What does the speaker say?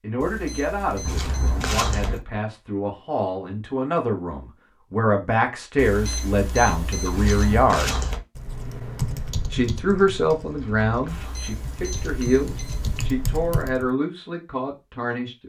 In order to get out of this room, one had to pass through a hall into another room, where a back stairs led down to the rear yard. She threw herself on the ground, she kicked her heels, she tore at her loosely caught, tarnished